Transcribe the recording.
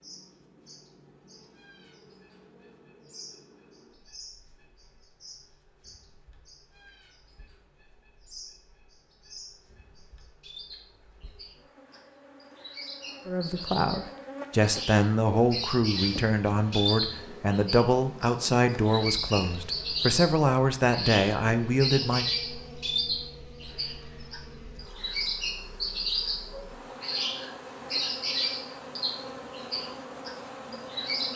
Of the cloud. Just then the whole crew returned on board, and the double outside door was closed. For several hours that day I wielded my...